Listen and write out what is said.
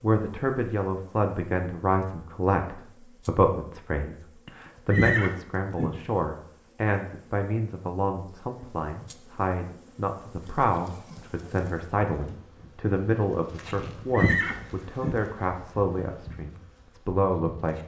Where the turbid yellow flood began to rise and collect (a boatman's phrase), the men would scramble ashore, and, by means of a long pump line tied, not to the prow, which would send her sidling, to the middle of the first wharf, would tow their craft slowly upstream. Below looked like